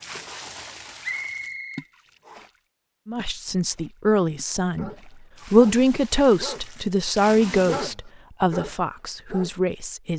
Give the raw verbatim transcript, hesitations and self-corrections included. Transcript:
Mushed since the early sun, we'll drink a toast to the sorry ghost of the fox whose race is